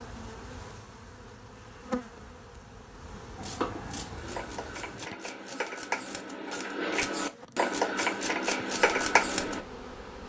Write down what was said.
(no speech)